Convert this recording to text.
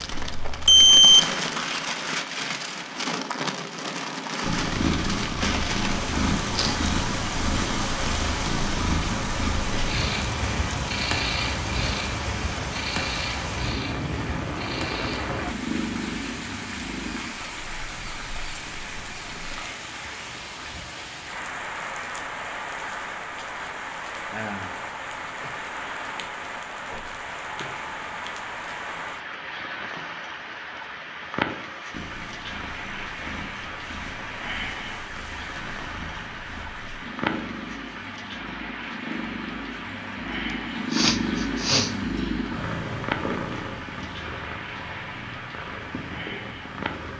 (no speech)